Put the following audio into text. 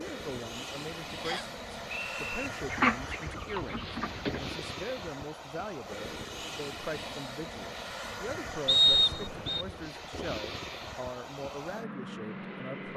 Spherical ones are made into bracelets. The pear-shaped ones into earrings. Since they're the most valuable, they're priced individually. The other pearls that stick to the oyster's shell are more erratically shaped and are